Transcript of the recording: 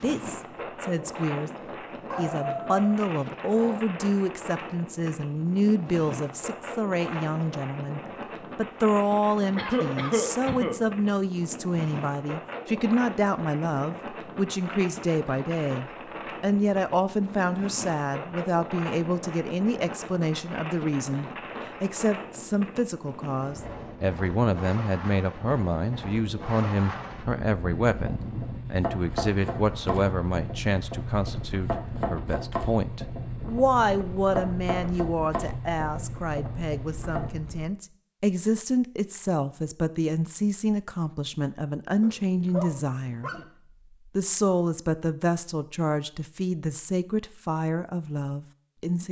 "This," said Squeers, "is a bundle of overdue acceptances and renewed bills of 6 or 8 young gentlemen, but they're all M.P.s, so it's of no use to anybody." She could not doubt my love, which increased day by day, and yet I often found her sad without being able to get any explanation of the reason, except some physical cause. Every one of them had made up her mind to use upon him her every weapon, and to exhibit whatsoever might chance to constitute her best point. "Why, what a man you are to ask!" cried Peg, with some contempt. Existence itself is but the unceasing accomplishment of an unchanging desire. The soul is but the vessel charged to feed the sacred fire of love.